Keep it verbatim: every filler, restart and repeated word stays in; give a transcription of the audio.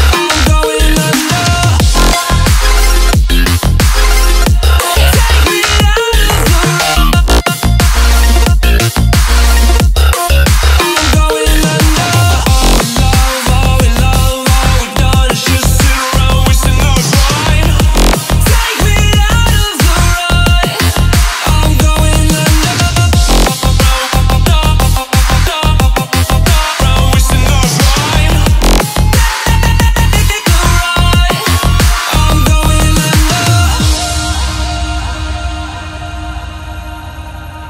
(no speech)